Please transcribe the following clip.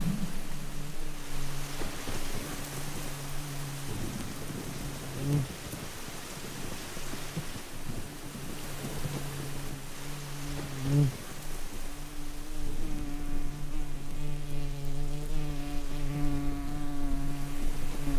(no speech)